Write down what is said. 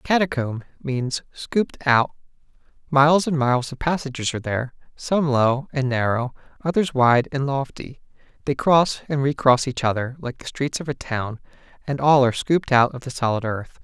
Catacomb means scooped out. Miles and miles of passages are there, some low and narrow, others wide and lofty. They cross and recross each other like the streets of a town, and all are scooped out of the solid earth.